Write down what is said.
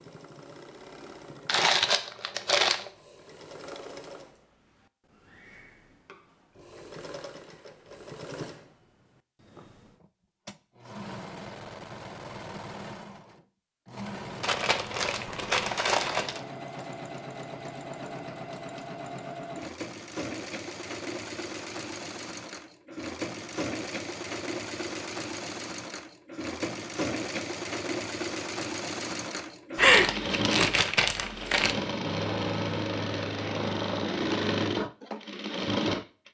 (no speech)